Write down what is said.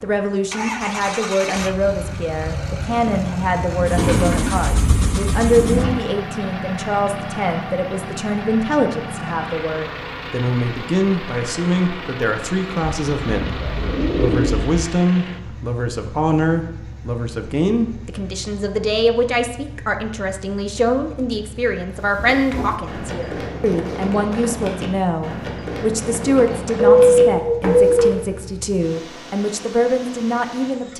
The Revolution had the word under Robespierre. The Canon had the word under Bonaparte. It was under Louis XVIII and Charles X that it was the turn of intelligence to have the word. Then we may begin by assuming that there are three classes of men: lovers of wisdom, lovers of honor, lovers of gain. The conditions of the day of which I speak are interestingly shown in the experience of our friend Hawkins here. And one useful to know, which the Stuarts did not suspect in 1662, and which the Bourbons did not even obtain.